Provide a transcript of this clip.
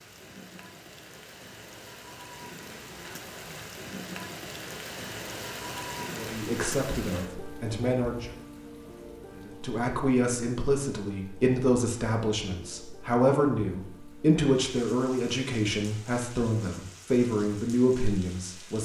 We accept them and manage to acquiesce implicitly in those establishments, however new, into which their early education has thrown them, favoring the new opinions was